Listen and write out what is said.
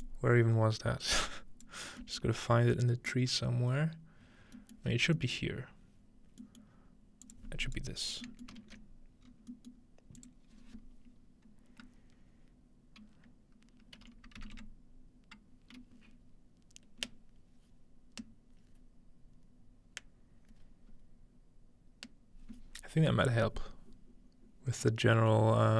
Where even was that? Just gotta find it in the tree somewhere. I mean, it should be here. That should be this. I think that might help with the general